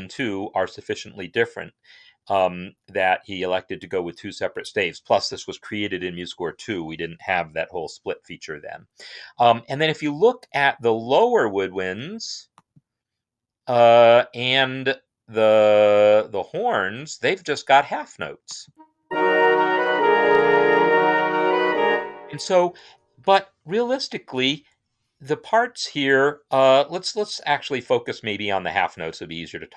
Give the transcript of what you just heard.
2 are sufficiently different that he elected to go with 2 separate staves. Plus, this was created in MuseScore 2. We didn't have that whole split feature then. And then if you look at the lower woodwinds and the horns, they've just got half notes. And so, but realistically, the parts here, let's actually focus maybe on the half notes. It'll be easier to talk